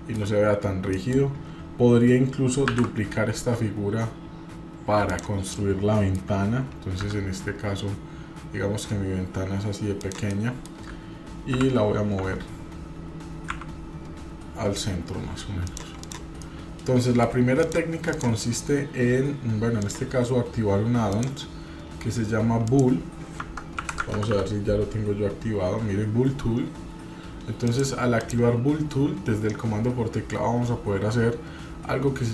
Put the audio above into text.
y no se vea tan rígido. Podría incluso duplicar esta figura para construir la ventana. Entonces en este caso digamos que mi ventana es así de pequeña y la voy a mover al centro más o menos. Entonces la primera técnica consiste en, bueno, en este caso activar un add-on que se llama Bull. Vamos a ver si ya lo tengo yo activado. Miren, Bull Tool. Entonces al activar Bull Tool desde el comando por teclado vamos a poder hacer algo que se